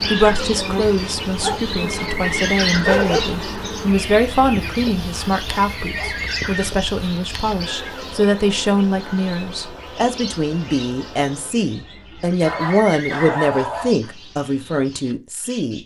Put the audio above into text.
He brushed his clothes most scrupulously twice a day invariably, and was very fond of cleaning his smart calf boots with a special English polish, so that they shone like mirrors. As between B and C, and yet one would never think of referring to C